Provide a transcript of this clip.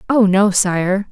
Oh no, sire.